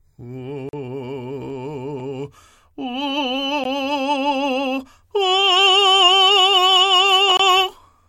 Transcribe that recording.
(no speech)